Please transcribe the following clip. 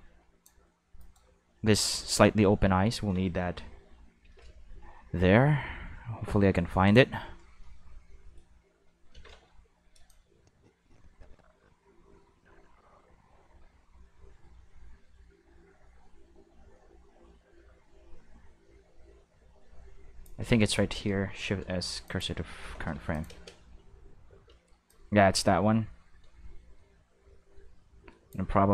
This slightly open eyes, we'll need that there. Hopefully I can find it. I think it's right here. Shift S, cursor to current frame. Yeah, it's that one. And probably